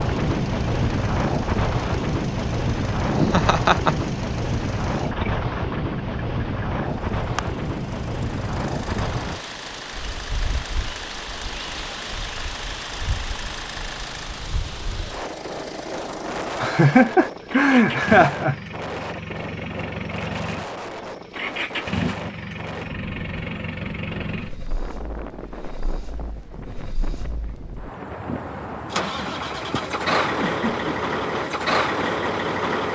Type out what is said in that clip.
(no speech)